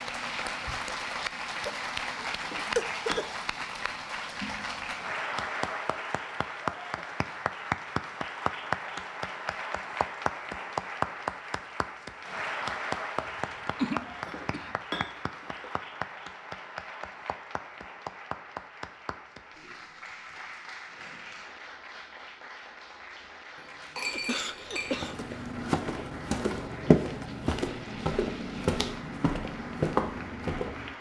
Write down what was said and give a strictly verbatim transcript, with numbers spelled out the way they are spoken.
(no speech)